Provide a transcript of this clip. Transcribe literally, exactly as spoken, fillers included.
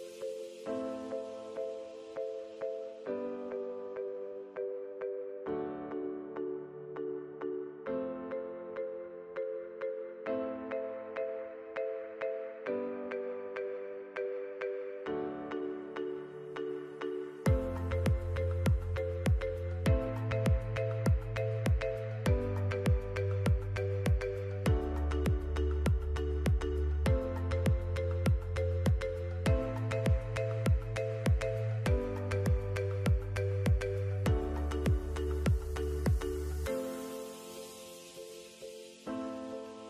(no speech)